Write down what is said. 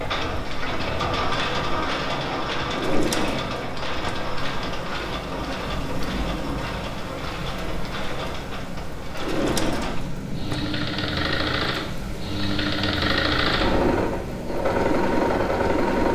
(no speech)